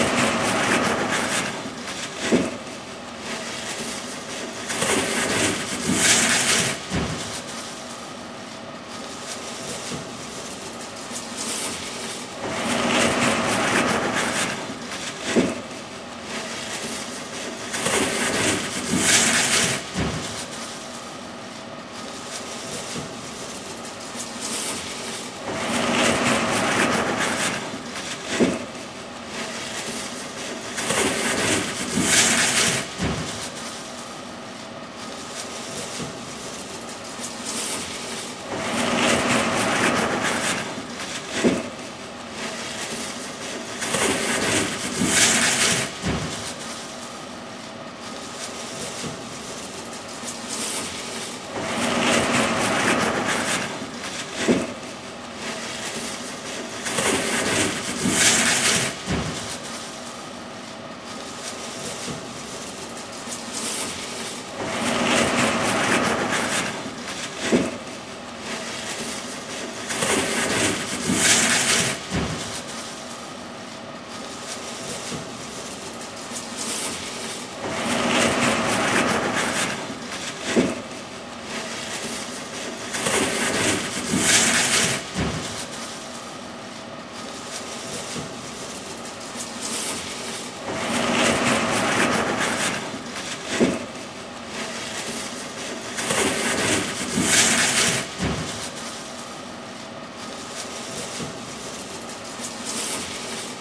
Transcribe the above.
(no speech)